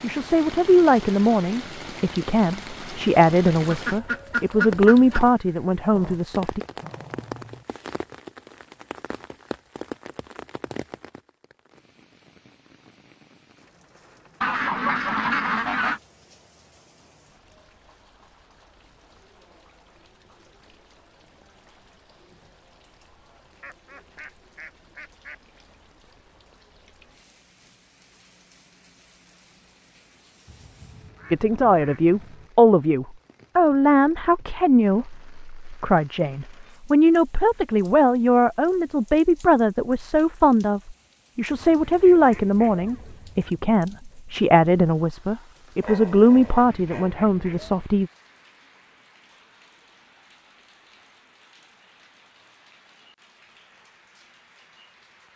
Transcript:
You shall say whatever you like in the morning, if you can," she added in a whisper. It was a gloomy party that went home through the soft Getting tired of you, all of you. "Oh, Lamb, how can you?" cried Jane, "when you know perfectly well you're our own little baby brother that we're so fond of." "You shall say whatever you like in the morning, if you can," she added in a whisper. It was a gloomy party that went home through the soft evening.